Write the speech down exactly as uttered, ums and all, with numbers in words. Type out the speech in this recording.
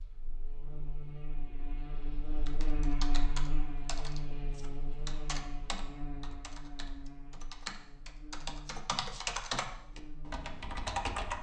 (no speech)